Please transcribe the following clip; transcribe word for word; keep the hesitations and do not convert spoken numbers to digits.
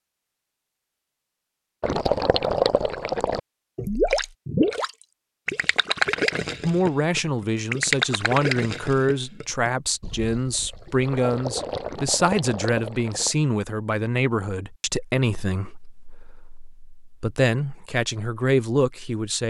More rational visions, such as wandering curs, traps, jinns, spring guns, besides a dread of being seen with her by the neighborhood, to anything. But then, catching her grave look, he would say,